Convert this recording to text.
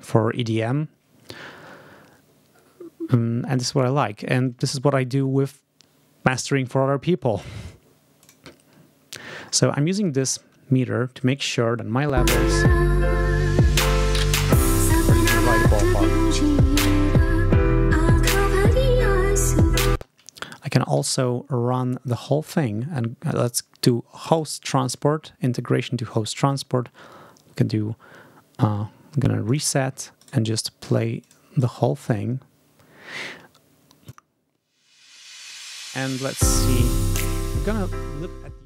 for EDM. And this is what I like. And this is what I do with mastering for other people. So I'm using this meter to make sure that my levels are in the right ballpark. I can also run the whole thing, and let's do host transport, integration to host transport. We can do, I'm gonna reset and just play the whole thing. And let's see, we're gonna look at